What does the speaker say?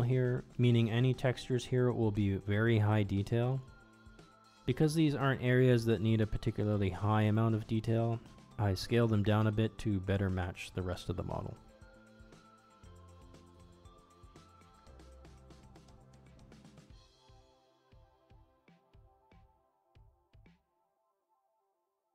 here, meaning any textures here will be very high detail. Because these aren't areas that need a particularly high amount of detail, I scale them down a bit to better match the rest of the model.